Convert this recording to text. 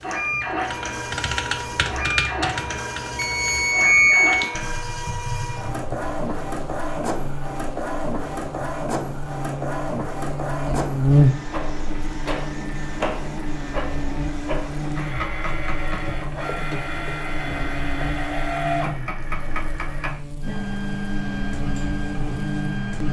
(no speech)